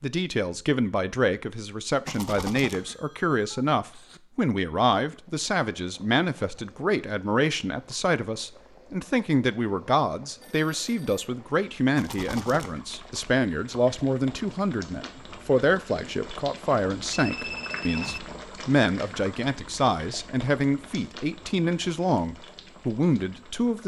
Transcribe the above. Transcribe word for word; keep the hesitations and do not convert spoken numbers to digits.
The details given by Drake of his reception by the natives are curious enough. When we arrived, the savages manifested great admiration at the sight of us, and thinking that we were gods, they received us with great humanity and reverence. The Spaniards lost more than two hundred men, for their flagship caught fire and sank. Means men of gigantic size and having feet eighteen inches long, who wounded two of the